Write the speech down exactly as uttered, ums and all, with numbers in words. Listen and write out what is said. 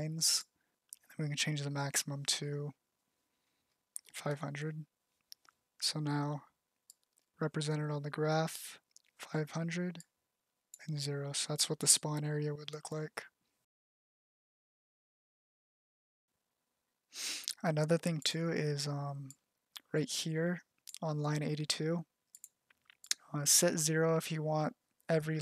lines. And we can change the maximum to five hundred. So now represented on the graph, five hundred and zero. So that's what the spawn area would look like. Another thing too is um, right here on line eighty-two, uh, set zero if you want every